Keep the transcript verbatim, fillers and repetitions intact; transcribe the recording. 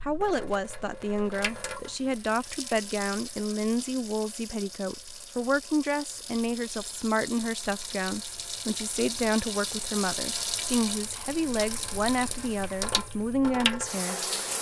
How well it was, thought the young girl, that she had doffed her bedgown and linsey-woolsey petticoat, her working dress, and made herself smart in her stuffed gown, when she sat down to work with her mother, seeing his heavy legs one after the other and smoothing down his hair.